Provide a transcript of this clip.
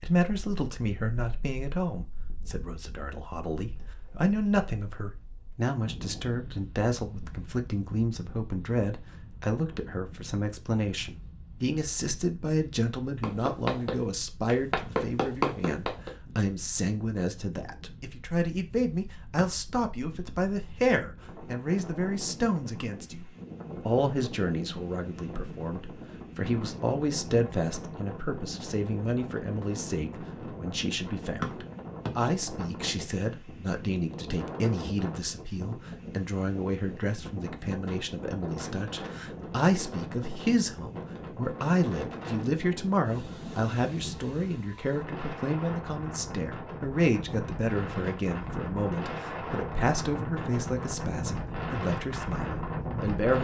"It matters little to me her not being at home," said Rosa Dartle haughtily. "I know nothing of her." Now, much disturbed and dazzled with conflicting gleams of hope and dread, I looked at her for some explanation. "Being assisted by a gentleman who not long ago aspired to the favour of your hand, I am sanguine as to that. If you try to evade me, I'll stop you if it's by the hair, and raise the very stones against you." All his journeys were ruggedly performed, for he was always steadfast in a purpose of saving money for Emily's sake when she should be found. "I speak," she said, not deigning to take any heed of this appeal, and drawing away her dress from the contamination of Emily's touch, "I speak of his home, where I live. If you live here tomorrow, I'll have your story and your character proclaimed on the common stair." Her rage got the better of her again for a moment, but it passed over her face like a spasm, and left her smiling. "Then bear